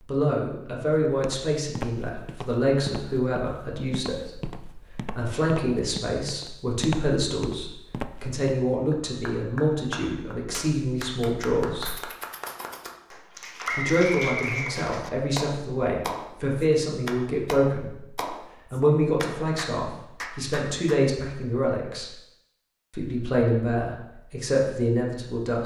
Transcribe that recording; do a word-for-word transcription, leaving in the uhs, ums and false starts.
Below, a very wide space had been left for the legs of whoever had used it, and flanking this space were two pedestals containing what looked to be a multitude of exceedingly small drawers. He drove the wagon himself every step of the way, for fear something would get broken, and when we got to Flagstaff, he spent two days packing the relics. It would be plain and bare, except for the inevitable dust.